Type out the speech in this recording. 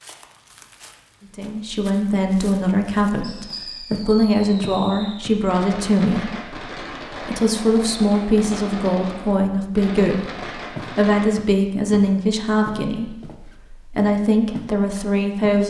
Then she went then to another cabinet, and pulling out a drawer, she brought it to me. It was full of small pieces of gold coin of Bilgur, about as big as an English half-guinea, and I think there were 3,000